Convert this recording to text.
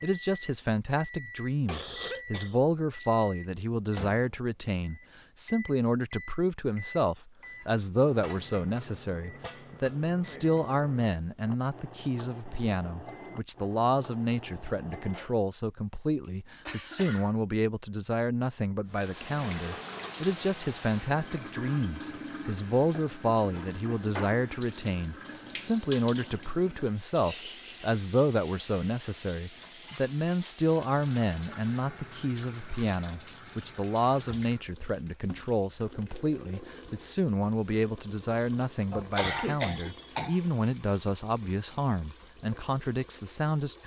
It is just his fantastic dreams, his vulgar folly that he will desire to retain, simply in order to prove to himself, as though that were so necessary, that men still are men and not the keys of a piano, which the laws of nature threaten to control so completely that soon one will be able to desire nothing but by the calendar. It is just his fantastic dreams, his vulgar folly that he will desire to retain, simply in order to prove to himself, as though that were so necessary, that men still are men and not the keys of a piano, which the laws of nature threaten to control so completely that soon one will be able to desire nothing but by the calendar, even when it does us obvious harm, and contradicts the soundest